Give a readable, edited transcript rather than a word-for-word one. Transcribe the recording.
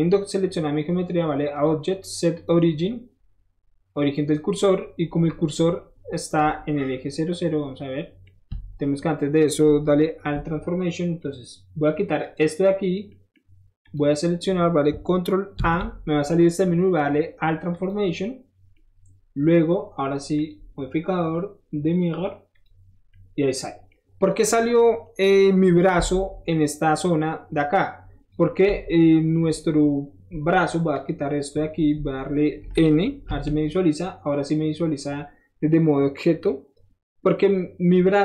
seleccioname geometría, vale, a Object, Set Origin, origen del cursor, y como el cursor está en el eje 0, 0, vamos a ver, tenemos que antes de eso darle al Transformation. Entonces voy a quitar esto de aquí, voy a seleccionar, vale, Control A, me va a salir este menú, vale, al Transformation, luego, ahora sí, modificador de Mirror, y ahí sale. ¿Por qué salió mi brazo en esta zona de acá? Porque nuestro brazo, voy a quitar esto de aquí, voy a darle N, a ver si me visualiza, ahora sí me visualiza desde modo objeto, porque mi brazo